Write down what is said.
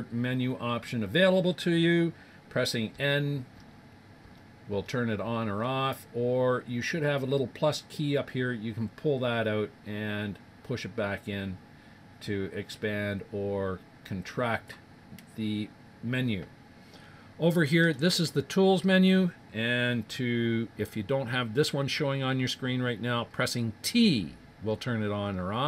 menu option available to you. Pressing N will turn it on or off, or you should have a little plus key up here. You can pull that out and push it back in to expand or contract the menu. Over here, this is the tools menu, and if you don't have this one showing on your screen right now, pressing T will turn it on or off.